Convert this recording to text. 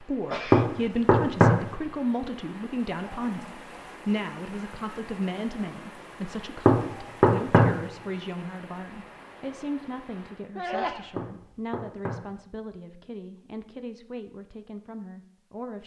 Before, he had been conscious of the critical multitude looking down upon him. Now it was a conflict of man to man, and such a conflict had no terrors for his young heart of iron. It seemed nothing to get herself to shore, now that the responsibility of Kitty and Kitty's weight were taken from her, or if